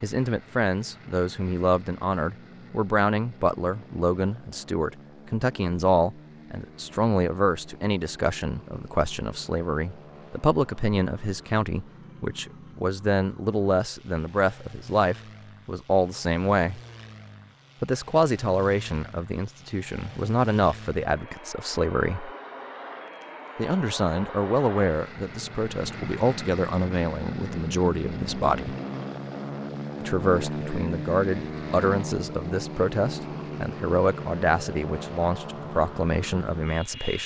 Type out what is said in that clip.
His intimate friends, those whom he loved and honored, were Browning, Butler, Logan, and Stuart, Kentuckians all, and strongly averse to any discussion of the question of slavery. The public opinion of his county, which was then little less than the breath of his life, was all the same way. But this quasi-toleration of the institution was not enough for the advocates of slavery. The undersigned are well aware that this protest will be altogether unavailing with the majority of this body. Traversed between the guarded utterances of this protest and the heroic audacity which launched the proclamation of emancipation.